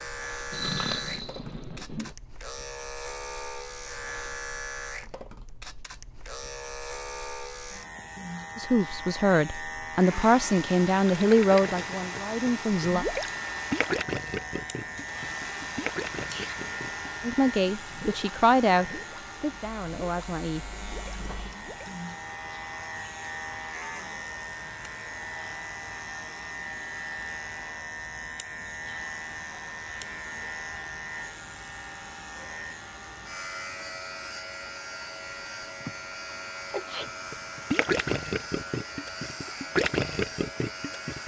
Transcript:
His hoofs was heard, and the parson came down the hilly road like one riding from his Asma gate, but she cried out, "Sit down, O Asma'i."